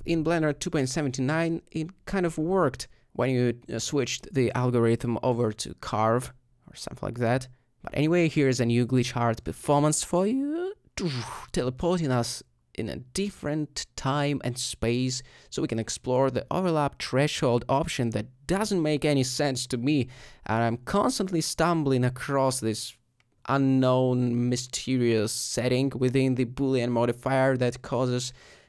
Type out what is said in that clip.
In Blender 2.79, it kind of worked when you switched the algorithm over to Carve or something like that. But anyway, here's a new glitch art performance for you, teleporting us in a different time and space so we can explore the overlap threshold option that doesn't make any sense to me, and I'm constantly stumbling across this unknown mysterious setting within the Boolean modifier that causes